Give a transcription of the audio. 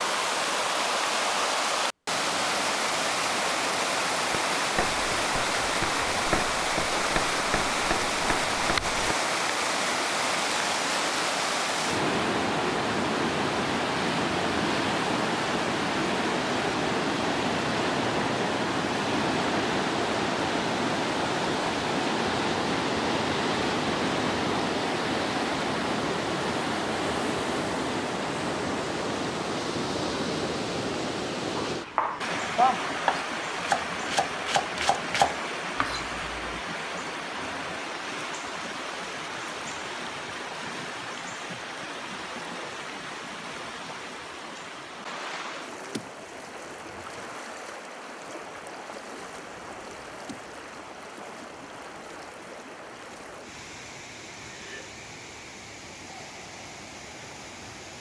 (no speech)